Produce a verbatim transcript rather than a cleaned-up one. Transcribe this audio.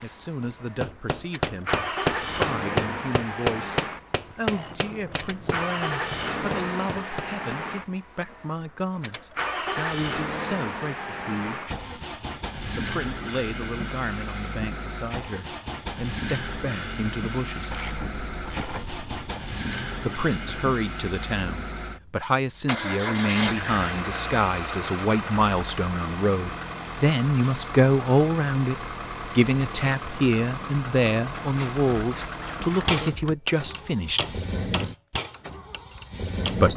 As soon as the duck perceived him, it cried in a human voice, "Oh dear, Prince Lamb, for the love of heaven, give me back my garment. I will be so grateful to you." The prince laid the little garment on the bank beside her, and stepped back into the bushes. The prince hurried to the town, but Hyacinthia remained behind, disguised as a white milestone on the road. Then you must go all round it, giving a tap here and there on the walls to look as if you had just finished. But